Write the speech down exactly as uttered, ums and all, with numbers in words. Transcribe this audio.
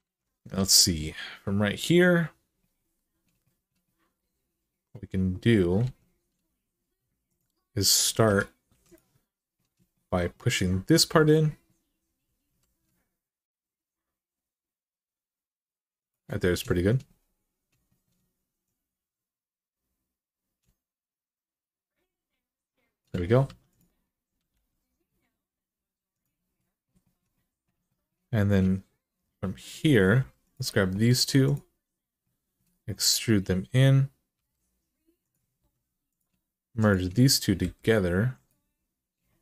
let's see, from right here, what we can do is start by pushing this part in. Right there is pretty good. There we go. And then from here, let's grab these two, extrude them in, merge these two together.